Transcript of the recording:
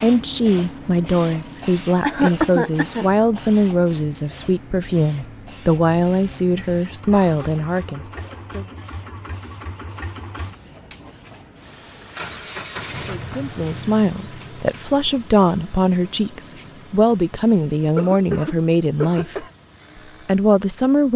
And she, my Doris, whose lap encloses wild summer roses of sweet perfume, the while I sued her, smiled and hearkened. Those dimple smiles, that flush of dawn upon her cheeks, well becoming the young morning of her maiden life. And while the summer